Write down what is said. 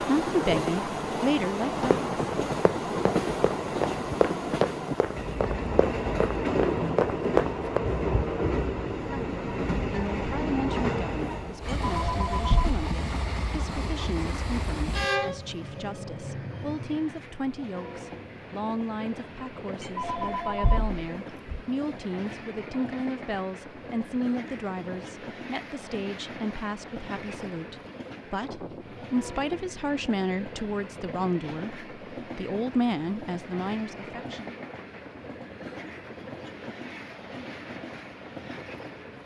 Not be begging. Later, like that. Chief Justice. Full teams of 20 yokes, long lines of pack horses led by a bell mare, mule teams with a tinkling of bells and singing of the drivers, met the stage and passed with happy salute. But, in spite of his harsh manner towards the wrongdoer, the old man, as the miner's affection